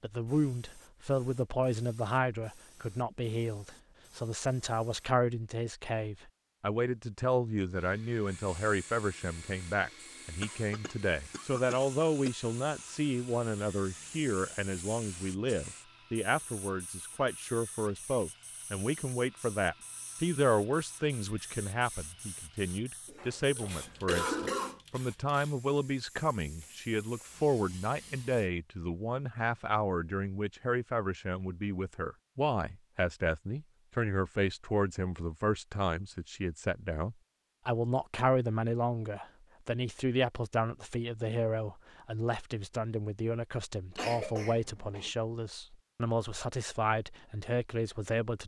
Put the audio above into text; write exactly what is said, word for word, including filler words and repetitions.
but the wound, filled with the poison of the Hydra, could not be healed, so the centaur was carried into his cave. I waited to tell you that I knew until Harry Feversham came back, and he came today. So that although we shall not see one another here and as long as we live, the afterwards is quite sure for us both, and we can wait for that. See, there are worse things which can happen, he continued. Disablement, for instance. From the time of Willoughby's coming, she had looked forward night and day to the one half-hour during which Harry Feversham would be with her. "Why?" asked Ethne, turning her face towards him for the first time since she had sat down. "I will not carry them any longer." Then he threw the apples down at the feet of the hero, and left him standing with the unaccustomed, awful weight upon his shoulders. The animals were satisfied, and Hercules was able to